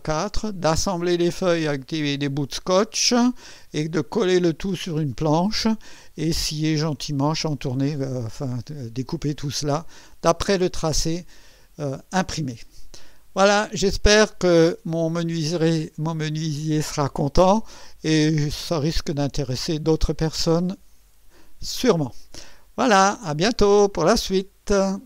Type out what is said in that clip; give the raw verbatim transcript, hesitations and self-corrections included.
quatre, d'assembler les feuilles avec des, des bouts de scotch et de coller le tout sur une planche et scier gentiment, chantourner, euh, enfin découper tout cela d'après le tracé euh, imprimé. Voilà, j'espère que mon menuisier, mon menuisier sera content et ça risque d'intéresser d'autres personnes sûrement. Voilà, à bientôt pour la suite.